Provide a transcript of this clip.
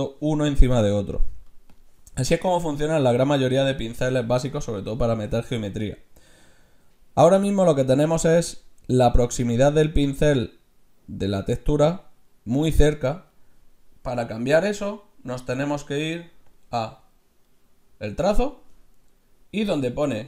uno encima de otro. Así es como funcionan la gran mayoría de pinceles básicos, sobre todo para meter geometría. Ahora mismo lo que tenemos es la proximidad del pincel de la textura muy cerca. Para cambiar eso nos tenemos que ir a el trazo y donde pone